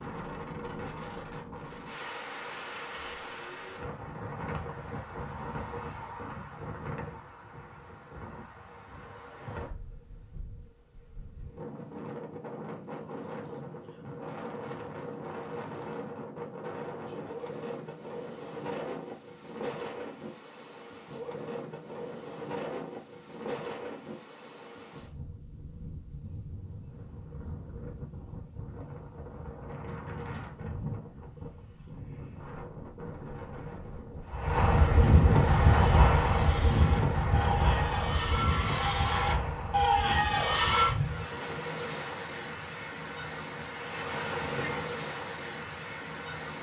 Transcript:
(no speech)